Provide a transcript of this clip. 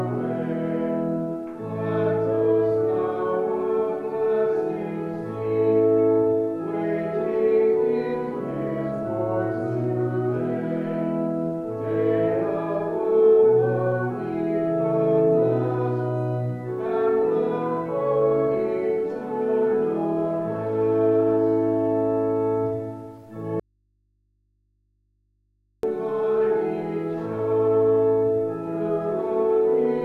(no speech)